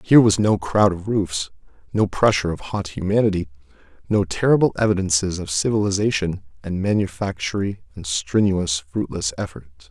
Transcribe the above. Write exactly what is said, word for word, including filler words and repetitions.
Here was no crowd of roofs, no pressure of hot humanity, no terrible evidences of civilization and manufactory and strenuous, fruitless effort.